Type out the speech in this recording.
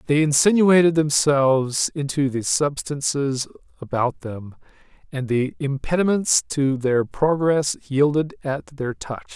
They insinuated themselves into the substances about them, and the impediments to their progress yielded at their touch.